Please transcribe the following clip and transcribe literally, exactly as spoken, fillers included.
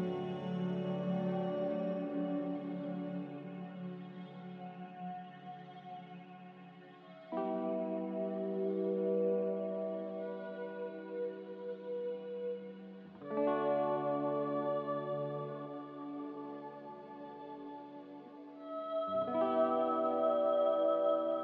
(no speech)